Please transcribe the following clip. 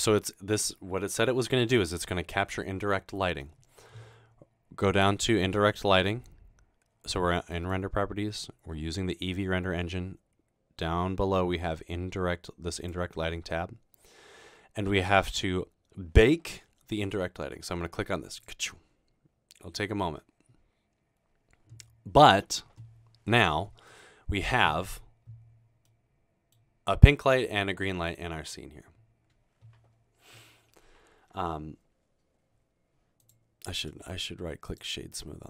So it's this, what it said it was going to do is it's going to capture indirect lighting. Go down to indirect lighting. So we're in render properties. We're using the Eevee render engine. Down below we have this indirect lighting tab. And we have to bake the indirect lighting. So I'm going to click on this. It'll take a moment. But now we have a pink light and a green light in our scene here. I should right click shade smooth on